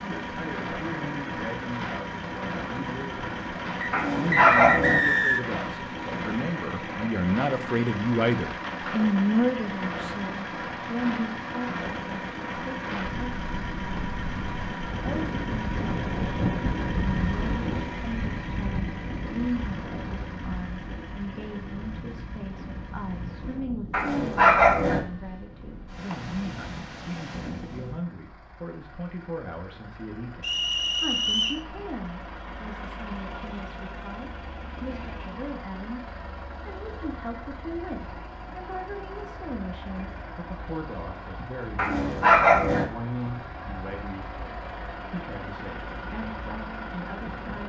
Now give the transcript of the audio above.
Remember, we are not afraid of you either. A murderer, sir. One who take my husband. Everything happened in the road, and Green had held his arm and gazed into his face with eyes swimming with tears of joy and gratitude. Come, eat. Eat if you feel hungry, for it was 24 hours since he had eaten. I think you can, was the simultaneous reply. Mr. Travilla adding, and we can help with your limp, and by bringing a sewing machine. But the poor dog was very whining and wagging his tail. He tried to say, "Grandfather and other kind